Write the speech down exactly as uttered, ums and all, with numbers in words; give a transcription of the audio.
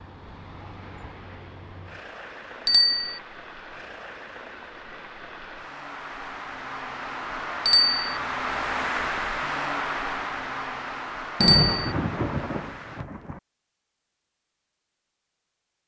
(no speech)